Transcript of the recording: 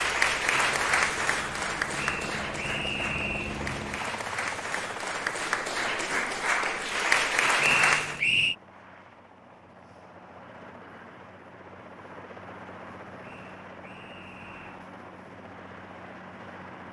(no speech)